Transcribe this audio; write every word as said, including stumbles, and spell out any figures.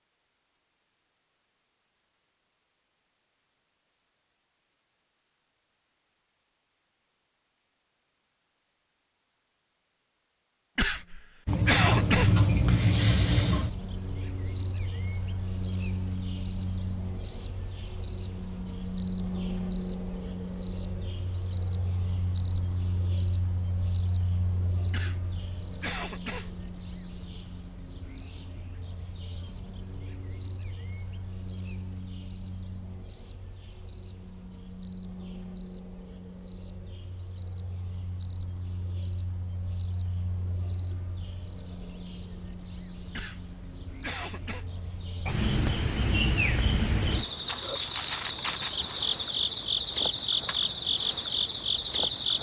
(no speech)